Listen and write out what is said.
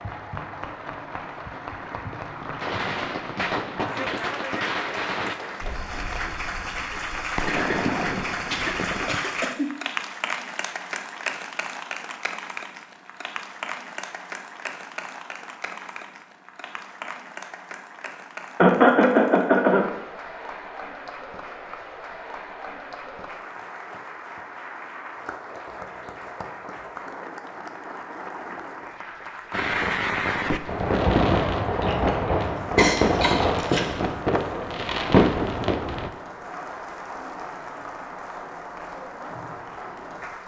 (no speech)